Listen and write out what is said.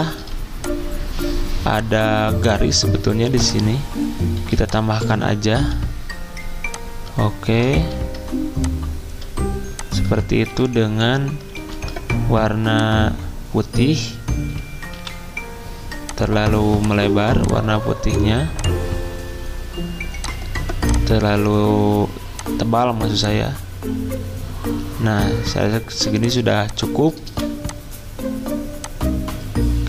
ada garis sebetulnya di sini. Kita tambahkan aja. Oke. Seperti itu dengan warna putih. Terlalu melebar warna putihnya. Terlalu tebal maksud saya. Nah, saya segini sudah cukup.